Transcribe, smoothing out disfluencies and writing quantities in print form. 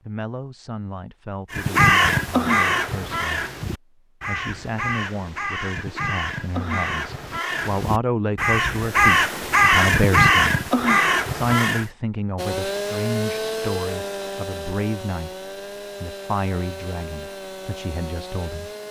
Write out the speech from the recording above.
The mellow sunlight fell through the window behind Ursula, as she sat in the warmth with her distaff in her hands, while Otto lay close to her feet upon a bearskin, silently thinking over the strange story of a brave knight and a fiery dragon that she had just told him.